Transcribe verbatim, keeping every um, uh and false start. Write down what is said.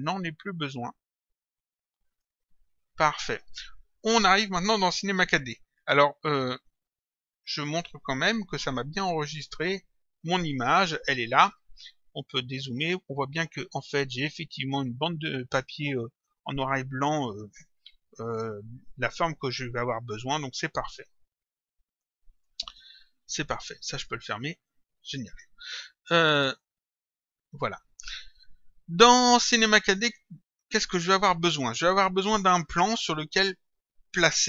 n'en ai plus besoin. Parfait. On arrive maintenant dans Cinema quatre D. Alors, euh, je montre quand même que ça m'a bien enregistré mon image. Elle est là. On peut dézoomer. On voit bien que en fait, j'ai effectivement une bande de papier euh, en noir et blanc, euh, euh, la forme que je vais avoir besoin. Donc, c'est parfait. C'est parfait. Ça, je peux le fermer. Génial. Euh, voilà. Dans Cinema quatre D, qu'est-ce que je vais avoir besoin? Je vais avoir besoin d'un plan sur lequel placer